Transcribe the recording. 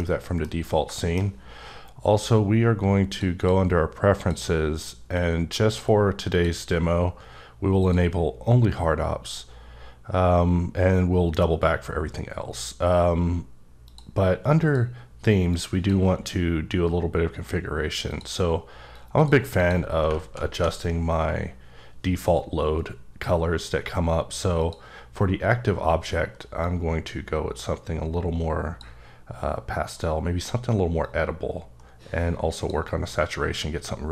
that from the default scene. Also, we are going to go under our preferences, and just for today's demo, we will enable only hard ops, and we'll double back for everything else. But under themes, we do want to do a little bit of configuration. So I'm a big fan of adjusting my default load colors that come up. So for the active object, I'm going to go with something a little more pastel, maybe something a little more edible, and also work on the saturation, get something